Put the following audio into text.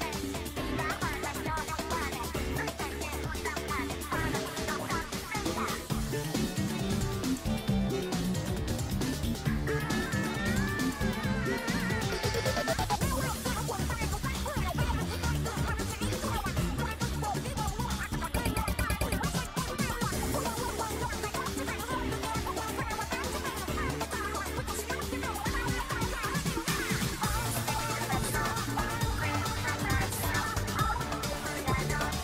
(no speech)